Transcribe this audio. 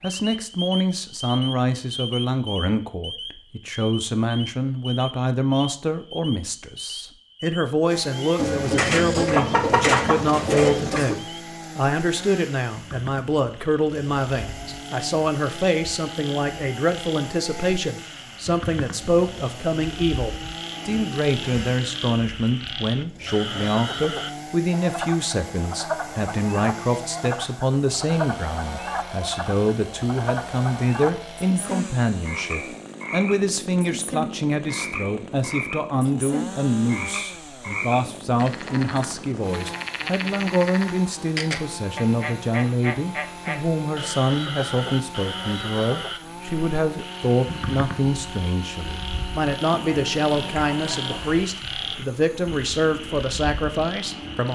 As next morning's sun rises over Llangorren Court, it shows a mansion without either master or mistress. In her voice and look there was a terrible meaning which I could not fail to take. I understood it now, and my blood curdled in my veins. I saw in her face something like a dreadful anticipation, something that spoke of coming evil. Still greater their astonishment when, shortly after, within a few seconds, Captain Rycroft steps upon the same ground, as though the two had come thither in companionship, and with his fingers clutching at his throat as if to undo a noose, he gasps out in husky voice, "Had Llangorren been still in possession of the young lady, of whom her son has often spoken to her, she would have thought nothing strange of it." Might it not be the shallow kindness of the priest, the victim reserved for the sacrifice?